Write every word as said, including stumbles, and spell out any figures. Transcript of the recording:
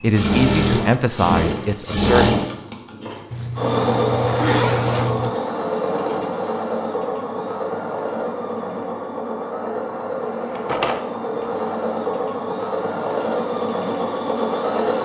it is easy to emphasize its absurdity.